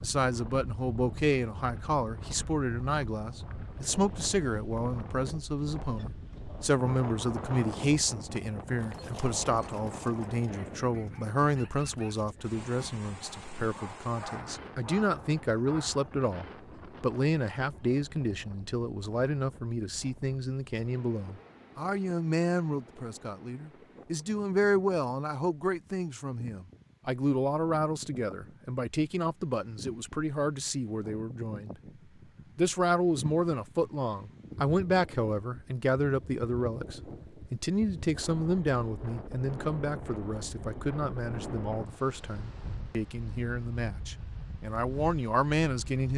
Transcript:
Besides a buttonhole bouquet and a high collar, he sported an eyeglass and smoked a cigarette while in the presence of his opponent. Several members of the committee hastened to interfere and put a stop to all further danger of trouble by hurrying the principals off to their dressing rooms to prepare for the contest. I do not think I really slept at all, but lay in a half-dazed condition until it was light enough for me to see things in the canyon below. "Our young man," wrote the Prescott leader, "is doing very well, and I hope great things from him." I glued a lot of rattles together, and by taking off the buttons, it was pretty hard to see where they were joined. This rattle was more than a foot long. I went back, however, and gathered up the other relics, intending to take some of them down with me and then come back for the rest if I could not manage them all the first time taken here in the match. And I warn you, our man is getting his